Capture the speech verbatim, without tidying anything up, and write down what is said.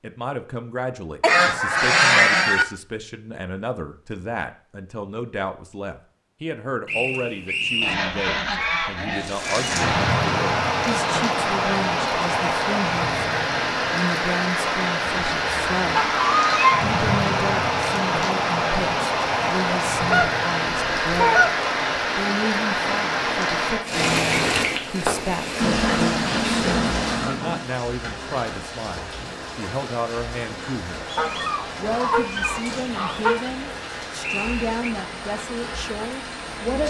It might have come gradually, a suspicion led to a suspicion and another to that, until no doubt was left. He had heard already that she was engaged, and he did not argue about it. His cheeks were blanched as the flame was, and the brown spring flushed slow. Even the dark, sun-broken pits where his small eyes glowed. They made him fall for the footman who spat for the rain. She did not now even try to smile. She held out her hand to him. Well, could you see them and hear them, strung down that desolate shore? What a